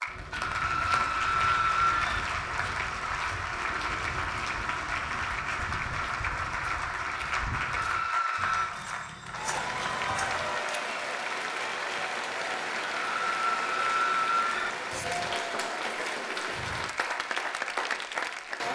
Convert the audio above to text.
(no speech)